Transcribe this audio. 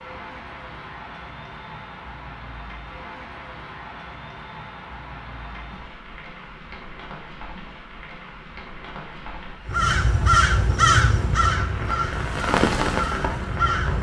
(no speech)